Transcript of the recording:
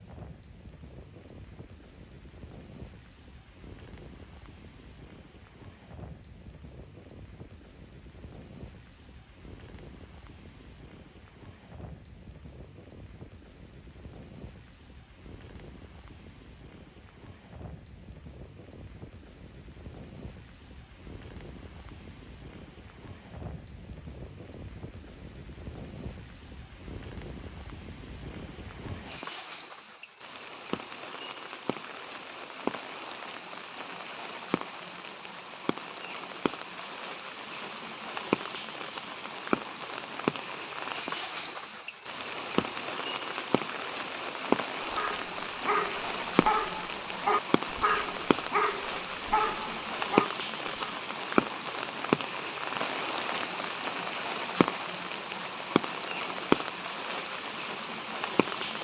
(no speech)